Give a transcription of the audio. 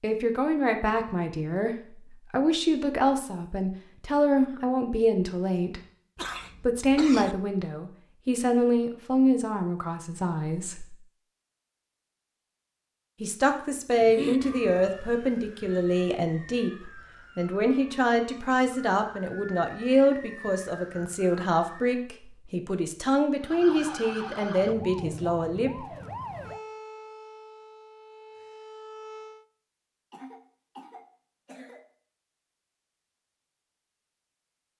If you're going right back, my dear, I wish you'd look Elsa up and tell her I won't be in till late." But standing by the window, he suddenly flung his arm across his eyes. He stuck the spade into the earth perpendicularly and deep, and when he tried to prise it up and it would not yield because of a concealed half-brick, he put his tongue between his teeth and then bit his lower lip.